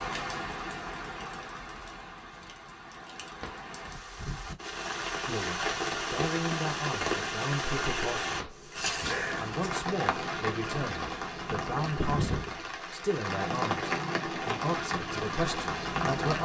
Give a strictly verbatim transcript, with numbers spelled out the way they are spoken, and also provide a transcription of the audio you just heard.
Carrying in their hearts the drowned people crossing, and once more they return, the drowned parcel still in their arms, in answer to the questions that were